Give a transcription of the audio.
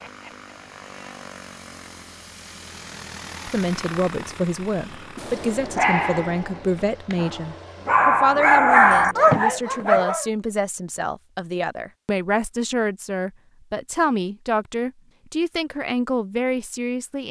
Complimented Roberts for his work, but gazetted him for the rank of brevet major. Her father had one hand, and Mr. Travilla soon possessed himself of the other. You may rest assured, sir. But tell me, doctor, do you think her ankle very seriously